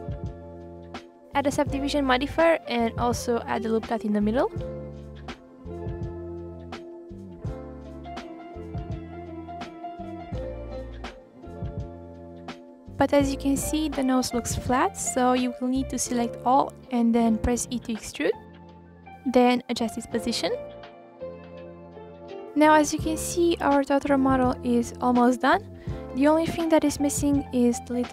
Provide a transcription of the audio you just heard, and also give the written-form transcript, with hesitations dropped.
Add a subdivision modifier and also add the loop cut in the middle. But as you can see, the nose looks flat, so you will need to select all and then press E to extrude. Then adjust its position. Now as you can see, our Totoro model is almost done. The only thing that is missing is the little